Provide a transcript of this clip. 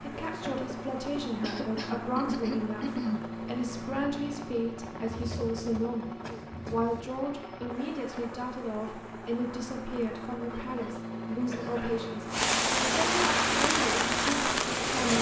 It captured his plantation hand abruptly enough, and he sprang to his feet as he saw Simone, while George immediately darted off and disappeared from the palace, losing all patience.